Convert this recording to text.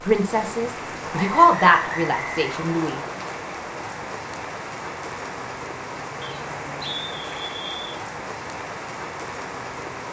Princesses, we call that relaxation, Louis.